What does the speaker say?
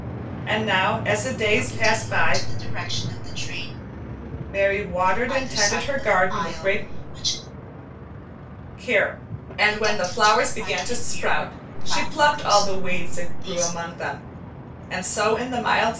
And now, as the days passed by, the direction of the train. Mary watered and tended her garden with great care. And when the flowers began to sprout, she plucked all the weeds that grew among them. And so in the mild